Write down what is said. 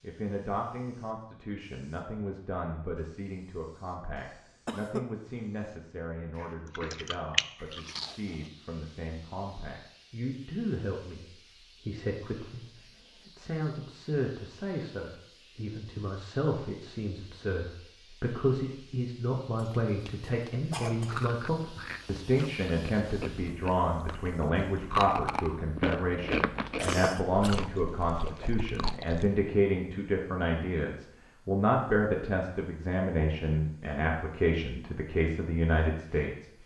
If in adopting the Constitution nothing was done but acceding to a compact, nothing would seem necessary in order to break it up, but to secede from the same compact. You do help me, he said quickly. It sounds absurd to say so. Even to myself it seems absurd, because it is not my way to take anybody into my confidence. Distinction attempted to be drawn between the language proper to a confederation and that belonging to a constitution, as indicating two different ideas, will not bear the test of examination and application to the case of the United States.